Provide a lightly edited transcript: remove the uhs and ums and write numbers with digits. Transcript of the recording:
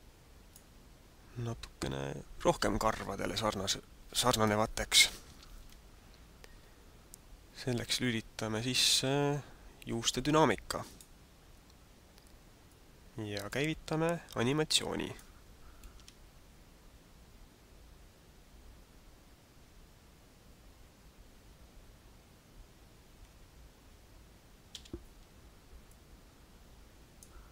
natukene rohkem karvadele sarnanevateks. Selleks lülitame sisse juuste dünaamika ja käivitame animatsiooni.